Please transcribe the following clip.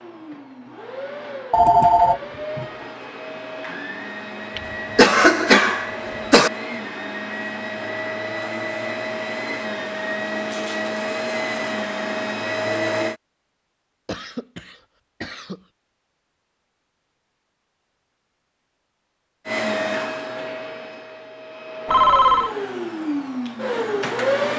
(no speech)